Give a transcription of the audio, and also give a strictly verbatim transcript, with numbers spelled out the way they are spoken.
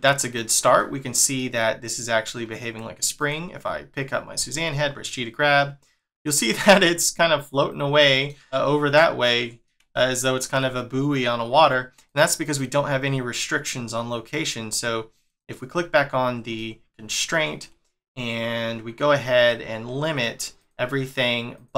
that's a good start. We can see that this is actually behaving like a spring. If I pick up my Suzanne head, press G to grab, you'll see that it's kind of floating away uh, over that way uh, as though it's kind of a buoy on a water. And that's because we don't have any restrictions on location. So if we click back on the constraint and we go ahead and limit everything